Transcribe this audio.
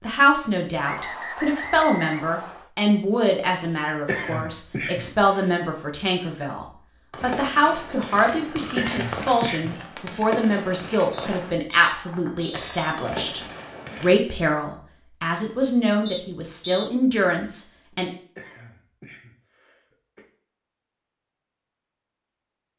The House, no doubt, could expel a member, and would, as a matter of course, expel the member for Tankerville. But the House could hardly proceed to expulsion before the member's guilt could have been absolutely established. Great peril, as it was known that he was still in durance, and